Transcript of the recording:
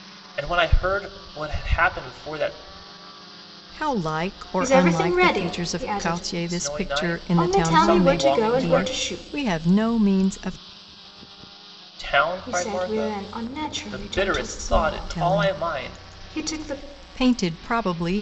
And when I heard what had happened before that... How like or unlike the features of Cartier this picture in the town may be, we have no means of... Town, cried Martha, the bitterest thought in all my mind. He took the... Painted probably